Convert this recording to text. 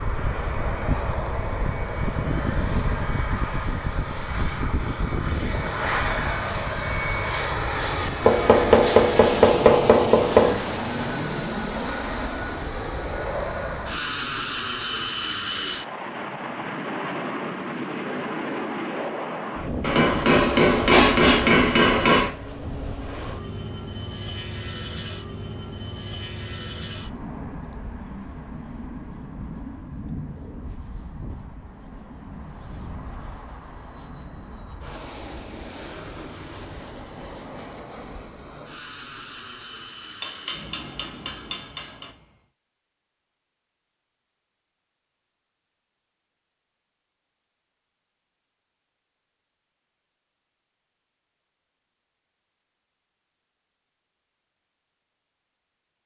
(no speech)